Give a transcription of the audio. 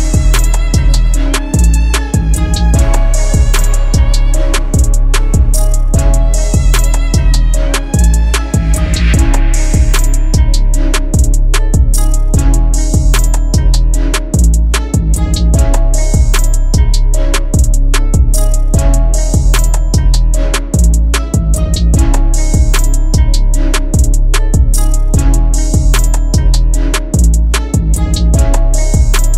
(no speech)